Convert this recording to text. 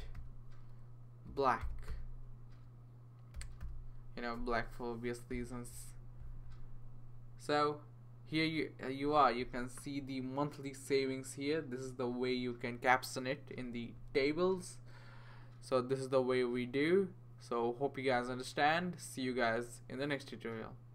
black. You know, black for obvious reasons. So here you are. You can see the monthly savings here. This is the way you can caption it in the tables. So this is the way we do. So hope you guys understand. See you guys in the next tutorial.